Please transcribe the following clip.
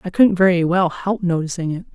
I couldn't very well help noticing it.